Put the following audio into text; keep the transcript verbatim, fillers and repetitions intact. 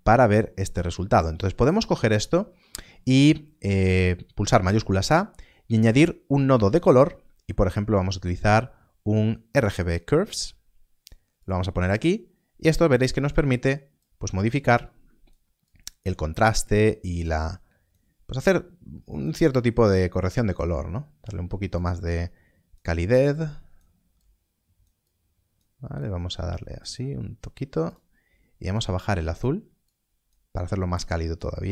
para ver este resultado. Entonces podemos coger esto y eh, pulsar mayúsculas A y añadir un nodo de color y, por ejemplo, vamos a utilizar un R G B Curves. Lo vamos a poner aquí y esto veréis que nos permite pues, modificar el contraste y la... pues hacer un cierto tipo de corrección de color, ¿no? Darle un poquito más de calidez. Vale, vamos a darle así un toquito y vamos a bajar el azul para hacerlo más cálido todavía.